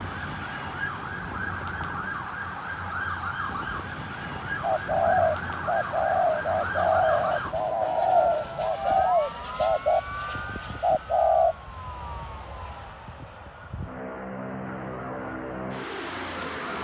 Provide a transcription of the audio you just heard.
(no speech)